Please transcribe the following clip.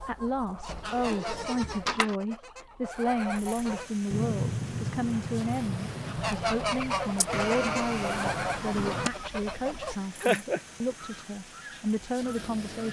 At last, oh, sight of joy! This lane, the longest in the world, was coming to an end, with openings on a broad highway where there was actually a coach passing. I looked at her, and the tone of the conversation